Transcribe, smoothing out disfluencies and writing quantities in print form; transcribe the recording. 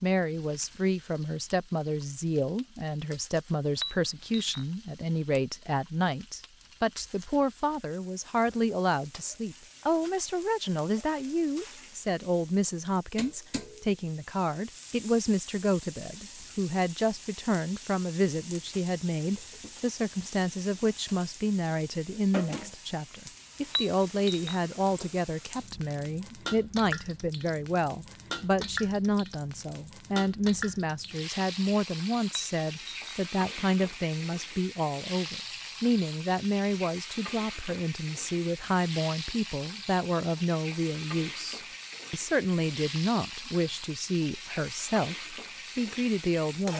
Mary was free from her stepmother's zeal and her stepmother's persecution, at any rate at night. But the poor father was hardly allowed to sleep. "Oh, Mr. Reginald, is that you?" said old Mrs. Hopkins, taking the card. It was Mr. Gotobed, who had just returned from a visit which he had made, the circumstances of which must be narrated in the next chapter. If the old lady had altogether kept Mary, it might have been very well, but she had not done so, and Mrs. Masters had more than once said that that kind of thing must be all over, meaning that Mary was to drop her intimacy with high-born people that were of no real use. He certainly did not wish to see herself. He greeted the old woman